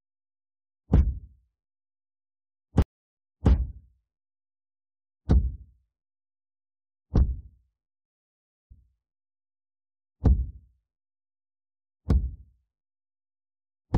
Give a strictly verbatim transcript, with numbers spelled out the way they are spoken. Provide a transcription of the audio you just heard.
(no speech)